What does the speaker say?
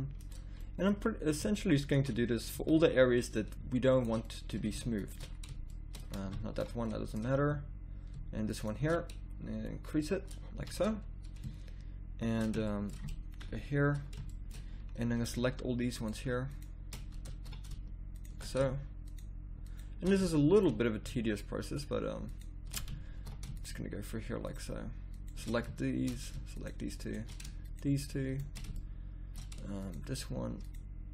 And I'm essentially just going to do this for all the areas that we don't want to be smoothed. Not that one, that doesn't matter. And this one here, and increase it like so. And here, and I'm gonna select all these ones here, like so. And this is a little bit of a tedious process, but I'm just gonna go through here like so. Select these two, this one,